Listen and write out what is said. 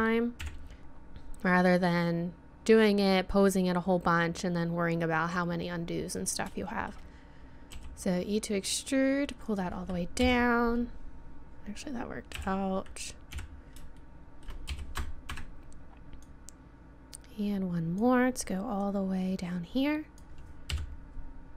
time, rather than doing it, posing it a whole bunch, and then worrying about how many undos and stuff you have. So E to extrude, pull that all the way down. Actually, that worked out. And one more, let's go all the way down here.